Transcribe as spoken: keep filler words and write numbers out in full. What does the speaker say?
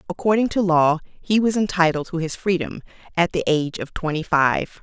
According to law, he was entitled to his freedom at the age of twenty-five.